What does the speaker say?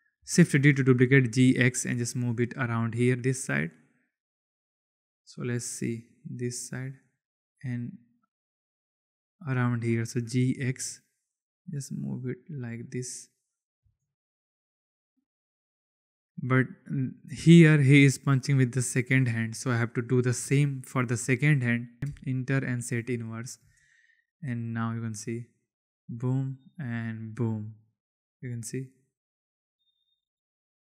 Shift D to duplicate GX and just move it around here, this side. So let's see this side and around here. So GX, just move it like this. But here he is punching with the second hand, so I have to do the same for the second hand. Enter and set inverse, and now you can see boom and boom. You can see